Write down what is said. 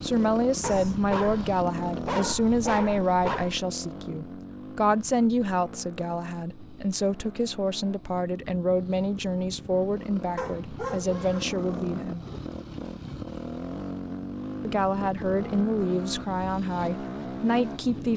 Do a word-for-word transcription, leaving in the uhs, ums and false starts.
Sir Melias said, "My lord Galahad, as soon as I may ride, I shall seek you." "God send you health," said Galahad, and so took his horse and departed, and rode many journeys forward and backward, as adventure would lead him. Galahad heard in the leaves cry on high, "Knight, keep thee